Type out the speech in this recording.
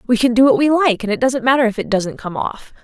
We can do what we like, and it doesn't matter if it doesn't come off.